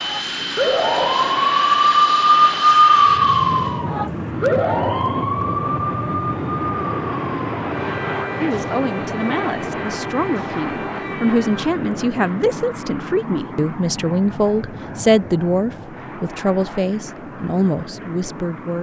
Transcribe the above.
It was owing to the malice of a stronger king, from whose enchantments you have this instant freed me. Mr. Wingfold, said the dwarf, with troubled face and almost whispered words.